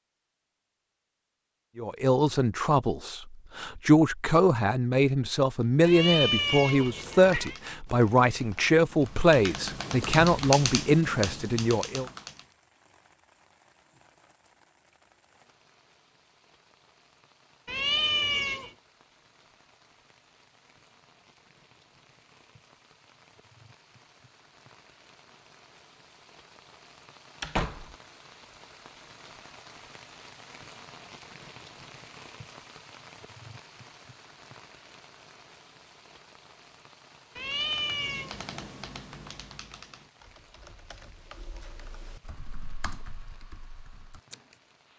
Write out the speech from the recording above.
Your ills and troubles. George Cohan made himself a millionaire before he was 30 by writing cheerful plays. They cannot long be interested in your ill.